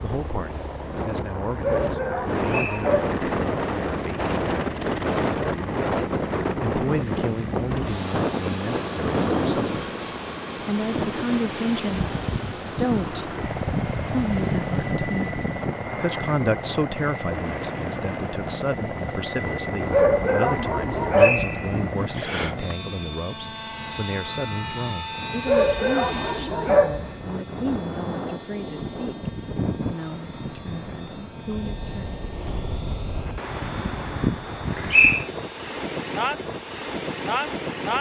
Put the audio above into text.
The whole party has now organized employed in killing only the amount necessary for their sustenance. And as to condescension, don't. Use that word between us. Such conduct so terrified the Mexicans that they took sudden and precipitous leave. At other times, the limbs of the wounded horses get entangled in the ropes when they are suddenly thrown. Even the king got shy, and the queen was almost afraid to speak. No, returned Brendan, who in his turn. Not.